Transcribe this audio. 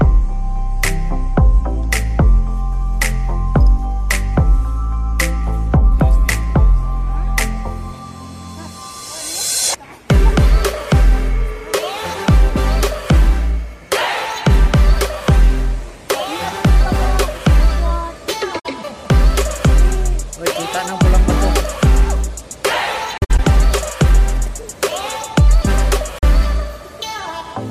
(no speech)